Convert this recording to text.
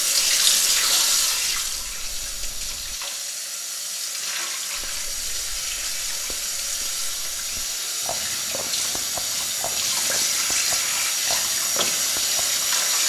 (no speech)